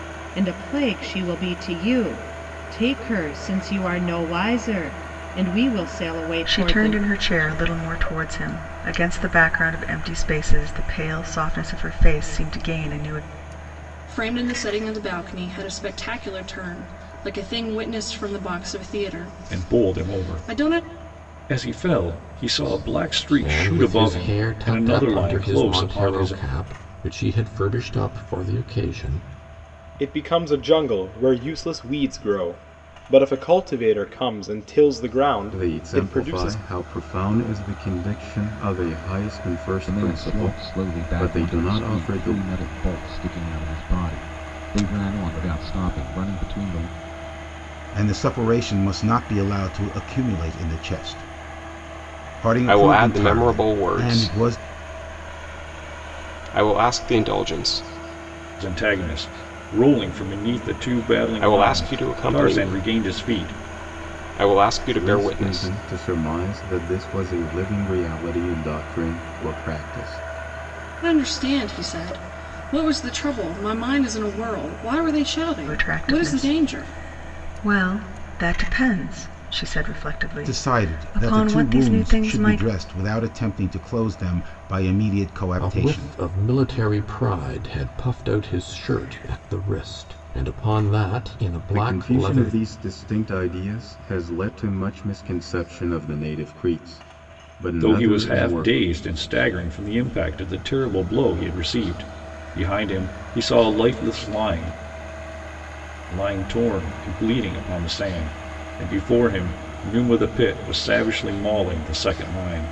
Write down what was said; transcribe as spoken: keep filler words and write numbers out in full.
and a plague she will be to you. Take her, since you are no wiser, and we will sail away. She turned in her chair a little more towards him. Against the background of empty spaces, the pale softness of her face seemed to gain a new... Framed in the setting of the balcony had a spectacular turn, like a thing witnessed from the box of a theater. And bowled him over. I don't know... As he fell, he saw a black streak and shoot above him, hair and another line close upon his cap, which he had furbished up for the occasion. It becomes a jungle where useless weeds grow. But if a cultivator comes and tills the ground, they it produces... how profound is the conviction of a highest and first principle, but they do not offer the metal bolt sticking out of his body. They ran on without stopping, running between them. And the suppuration must not be allowed to accumulate in the chest. Harding I will add the memorable words. And it was... I will ask the indulgence. His antagonist, rolling from beneath the two battling I will arms, ask you to accompany Tarzan me. regained his feet. I will ask you to bear witness. To surmise that this was a living reality in doctrine or practice. I understand, he said. What was the trouble? My mind is in a whirl. Why were they shouting? What is the danger? Well, that depends, she said reflectively. Decided that Upon the two what these wounds new things should might... be dressed without attempting to close them by immediate cohabitation. A whiff of military pride had puffed out his shirt at the wrist, and upon that, in a black leather... The confusion leather... of these distinct ideas has led to much misconception of the native Cretes. But though he was half more... dazed and staggering from the impact of the terrible blow he had received, behind him he saw a lifeless lying, lying torn and bleeding upon the sand, and before him, Numa the Pit was savagely mauling the second line.